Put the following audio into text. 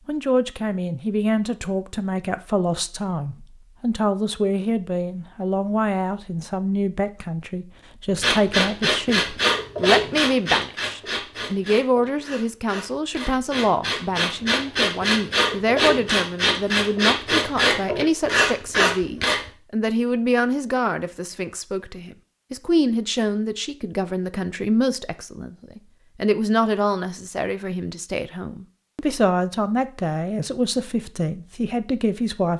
When George came in, he began to talk to make up for lost time, and told us where he had been, a long way out in some new back country, just taken up with sheep. "Let me be banished." And he gave orders that his council should pass a law banishing him for 1 year. He therefore determined that he would not be caught by any such tricks as these, and that he would be on his guard if the Sphinx spoke to him. His queen had shown that she could govern the country most excellently, and it was not at all necessary for him to stay at home. Besides, on that day, as it was the 15th, he had to give his wife